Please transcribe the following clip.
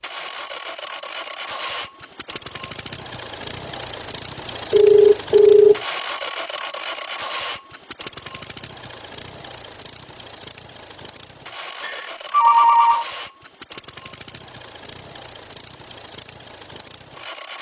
(no speech)